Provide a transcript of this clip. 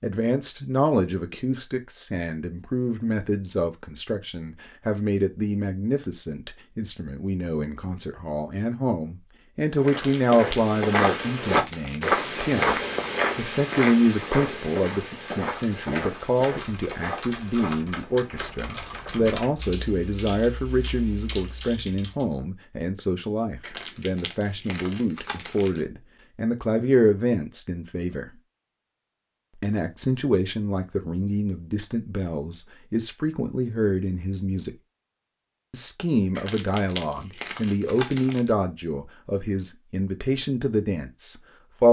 Advanced knowledge of acoustics and improved methods of construction have made it the magnificent instrument we know in concert hall and home, and to which we now apply the more intimate name, piano. The secular music principle of the 16th century that called into active being the orchestra led also to a desire for richer musical expression in home and social life than the fashionable lute afforded, and the clavier evinced in favor. An accentuation like the ringing of distant bells is frequently heard in his music. The scheme of a dialogue in the opening adagio of his Invitation to the Dance